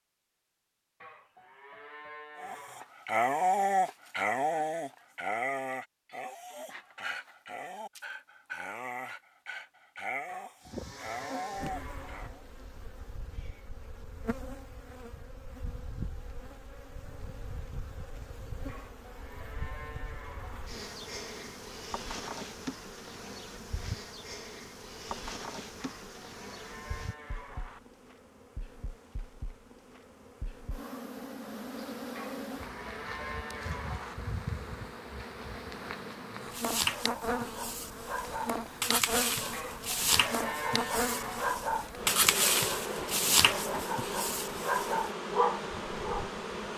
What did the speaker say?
(no speech)